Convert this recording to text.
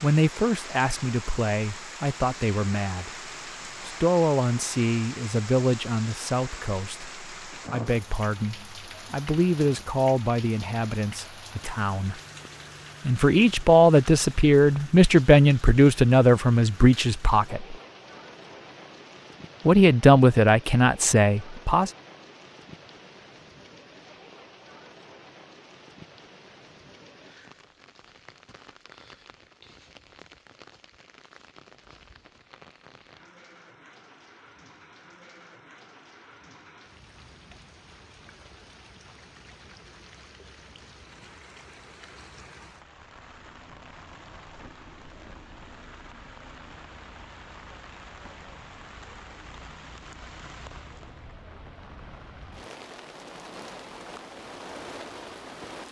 When they first asked me to play, I thought they were mad. Stowell-on-Sea is a village on the south coast. I beg pardon. I believe it is called by the inhabitants a town. And for each ball that disappeared, Mr. Benyon produced another from his breeches pocket. What he had done with it I cannot say.